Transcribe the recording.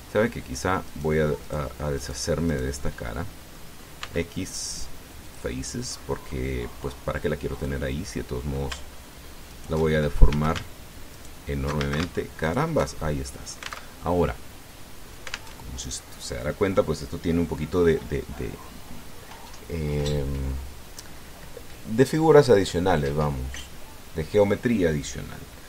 Sabe que quizá voy a deshacerme de esta cara X Faces, porque pues para qué la quiero tener ahí si de todos modos la voy a deformar enormemente. Carambas, ahí estás. Ahora, como si se dará cuenta, pues esto tiene un poquito de figuras adicionales, vamos, de geometría adicional.